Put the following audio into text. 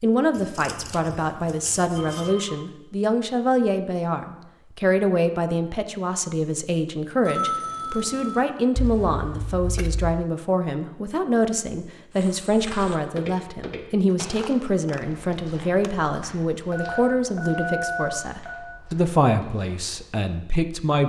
In one of the fights brought about by this sudden revolution, the young Chevalier Bayard, carried away by the impetuosity of his age and courage, pursued right into Milan the foes he was driving before him without noticing that his French comrades had left him, and he was taken prisoner in front of the very palace in which were the quarters of Ludovic's Forçat. To the fireplace and picked my